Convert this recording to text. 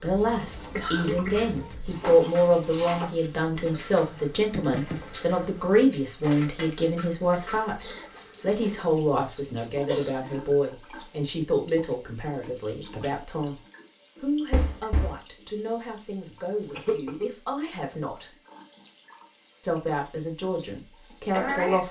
Alas, even then he thought more of the wrong he had done to himself as a gentleman than of the grievous wound he had given his wife's heart. Letty's whole life was now gathered about her boy, and she thought little, comparatively, about Tom. "Who has a right to know how things go with you if I have not?" Self out as a Georgian, Count Galofta